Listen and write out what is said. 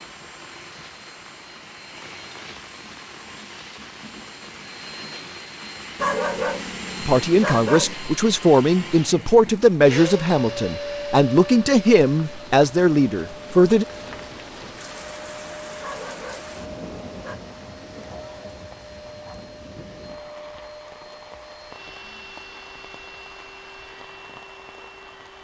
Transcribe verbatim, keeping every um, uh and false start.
Party in Congress which was forming in support of the measures of Hamilton and looking to him as their leader. Further